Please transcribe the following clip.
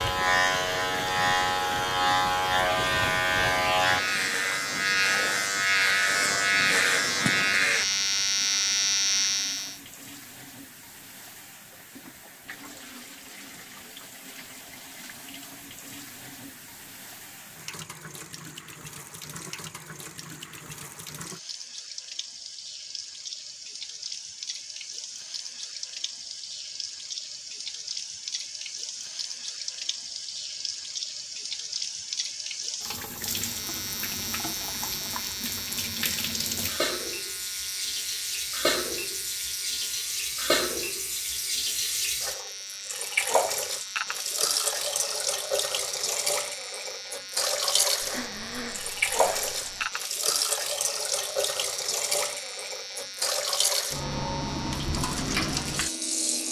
(no speech)